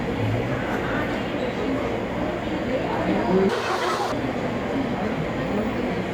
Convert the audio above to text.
(no speech)